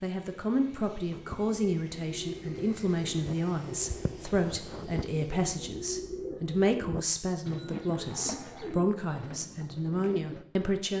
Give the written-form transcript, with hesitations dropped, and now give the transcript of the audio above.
They have the common property of causing irritation and inflammation of the eyes, throat and air passages, and may cause spasm of the glottis, bronchitis and pneumonia. Temperature